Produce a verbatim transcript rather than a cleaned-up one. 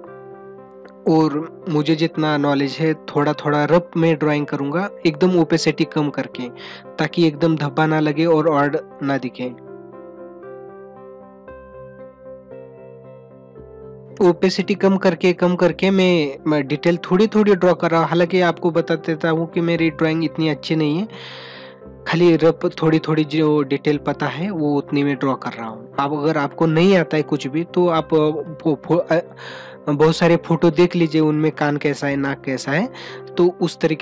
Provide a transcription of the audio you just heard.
और मुझे जितना नॉलेज है थोड़ा थोड़ा रफ में ड्राइंग करूँगा, एकदम ओपेसिटी कम करके, ताकि एकदम धब्बा ना लगे और ऑड ना दिखे। ओपेसिटी कम करके कम करके मैं, मैं डिटेल थोड़ी थोड़ी ड्रॉ कर रहा हूँ। हालांकि आपको बता देता हूँ कि मेरी ड्राइंग इतनी अच्छी नहीं है, खाली रफ थोड़ी थोड़ी जो डिटेल पता है वो उतनी में ड्रॉ कर रहा हूँ। अब अगर आपको नहीं आता है कुछ भी तो आप बहुत सारे फोटो देख लीजिए, उनमें कान कैसा है, नाक कैसा है, तो उस तरीके